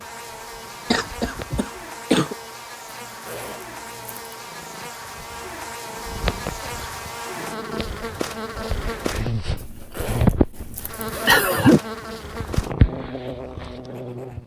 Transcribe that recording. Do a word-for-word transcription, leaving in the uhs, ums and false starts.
(no speech)